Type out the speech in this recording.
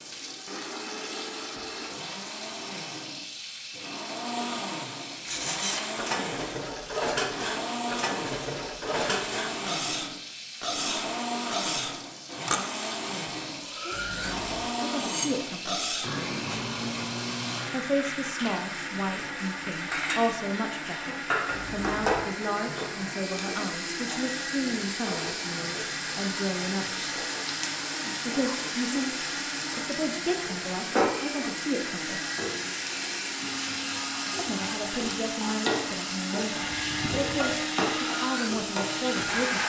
Cute. Her face was small, white and pink, also much freckled. Her mouth was large, and so were her eyes, which looked green in sunlight to me, and gray in others. Because, you see, if the birds did crumple up, I'd want to see it crumple. I've never had a pretty dress in my life that I can remember, but of course, it's all the more to look forward to, isn't it?